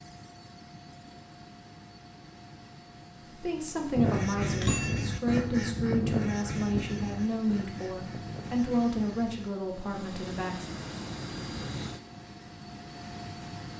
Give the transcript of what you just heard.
Being something of a miser, she scraped and screwed to amass money she had no need for, and dwelt in a wretched little apartment in a back street.